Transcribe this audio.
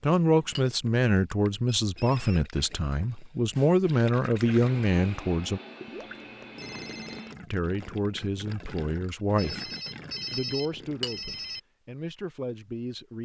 John Rokesmith's manner towards Mrs. Boffin at this time was more the manner of a young man towards his employer's wife. The door stood open, and Mr. Fledgeby's